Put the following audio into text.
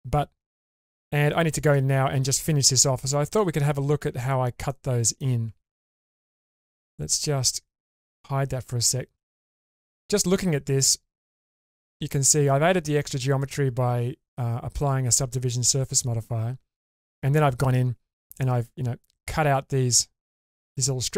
And I need to go in now and just finish this off. So I thought we could have a look at how I cut those in. Let's just hide that for a sec. Just looking at this, you can see I've added the extra geometry by applying a subdivision surface modifier. And then I've gone in and I've, cut out these little strips.